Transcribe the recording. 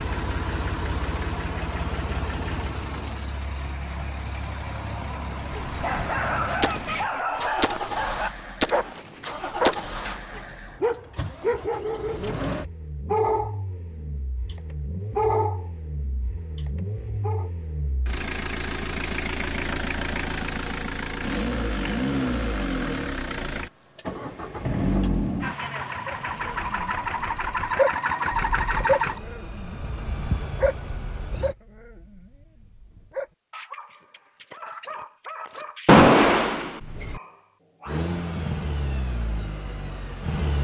(no speech)